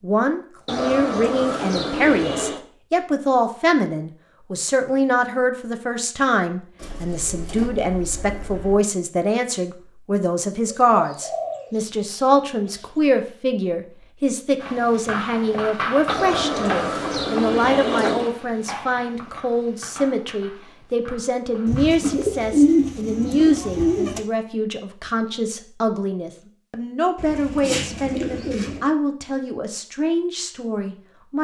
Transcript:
One, clear, ringing, and imperious, yet withal feminine, was certainly not heard for the first time, and the subdued and respectful voices that answered were those of his guards. Mr. Saltram's queer figure, his thick nose and hanging lip were fresh to me. In the light of my old friend's fine, cold symmetry, they presented mere success in amusing as the refuge of conscious ugliness. No better way of spending the day. I will tell you a strange story.